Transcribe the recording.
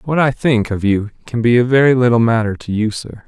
What I think of you can be a very little matter to you, sir.